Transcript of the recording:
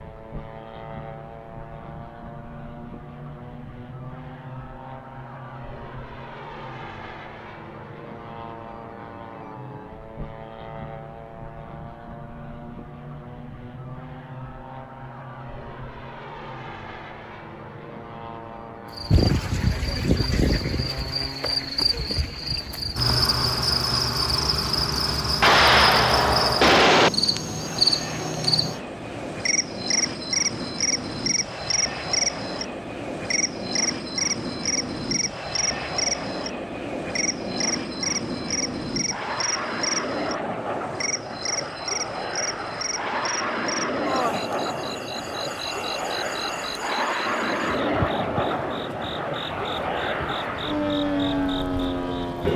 (no speech)